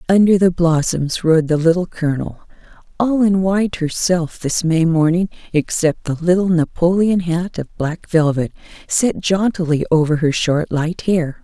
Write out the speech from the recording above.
Under the blossoms rode the Little Colonel, all in white herself this May morning, except the little Napoleon hat of black velvet set jauntily over her short light hair.